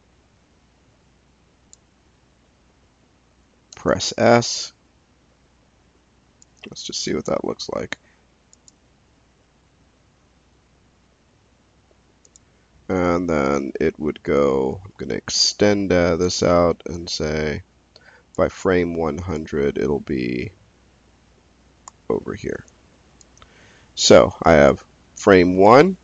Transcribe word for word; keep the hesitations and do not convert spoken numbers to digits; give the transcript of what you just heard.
Press S. Let's just see what that looks like. And then it would go, I'm going to extend uh, this out and say by frame one hundred, it'll be over here. So I have frame one,